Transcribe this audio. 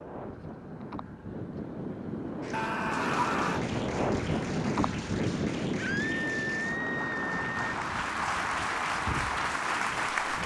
(no speech)